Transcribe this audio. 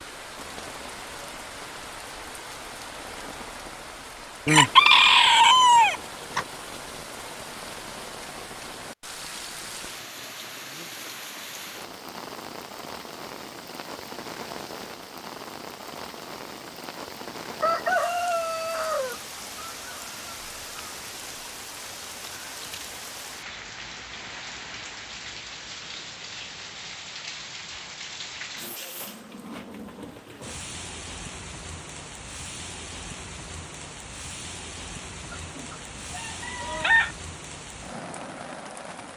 (no speech)